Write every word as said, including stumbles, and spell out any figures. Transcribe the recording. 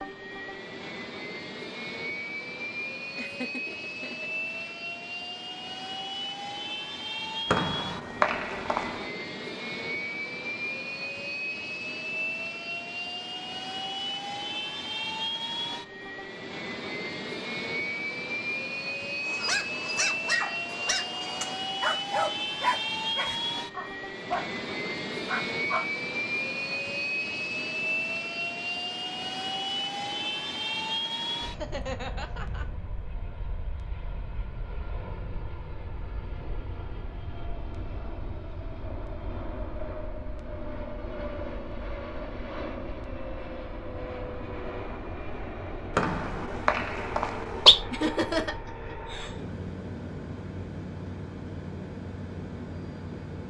(no speech)